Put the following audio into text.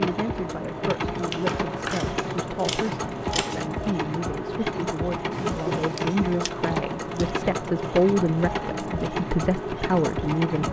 Presented by a first uplifting step, with tall precipices and feet moving swiftly towards him along a dangerous crag, with steps as bold and reckless as if he possessed the power to move in